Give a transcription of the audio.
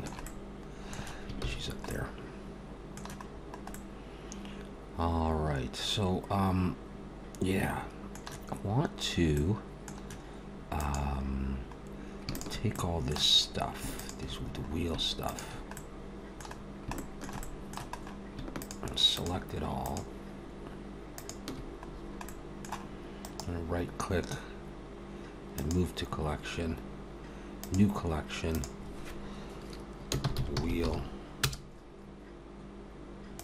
She's up there. All right, so yeah, I want to take all this stuff, the wheel stuff, and select it all. And right click and move to collection, new collection, wheel.